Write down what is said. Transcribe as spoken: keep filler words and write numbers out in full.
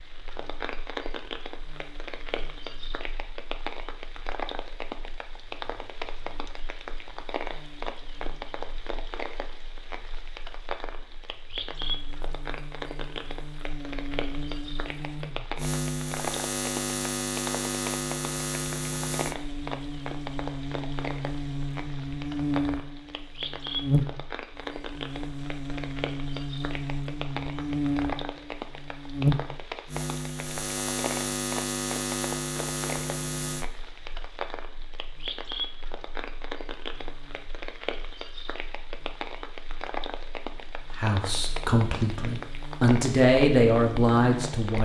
House completely, and today they are obliged to wipe